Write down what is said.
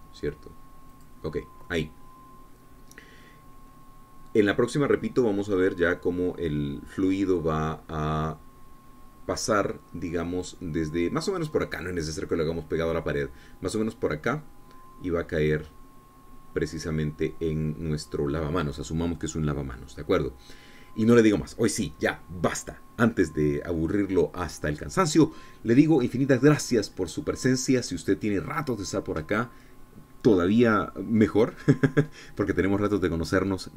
¿cierto? Ok, ahí. En la próxima, repito, vamos a ver ya cómo el fluido va a pasar, digamos, desde más o menos por acá. No es necesario que lo hagamos pegado a la pared. Más o menos por acá y va a caer precisamente en nuestro lavamanos. Asumamos que es un lavamanos, ¿de acuerdo? Y no le digo más. Hoy sí, ya, basta. Antes de aburrirlo hasta el cansancio, le digo infinitas gracias por su presencia. Si usted tiene ratos de estar por acá, todavía mejor, porque tenemos ratos de conocernos